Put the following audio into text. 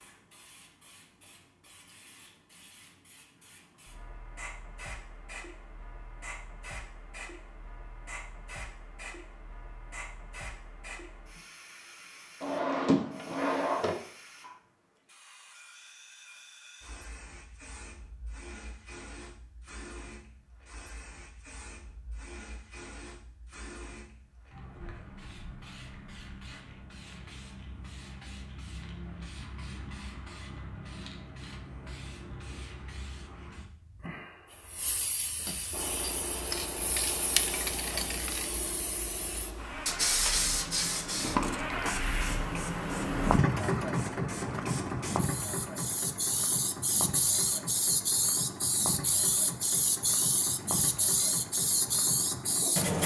(no speech)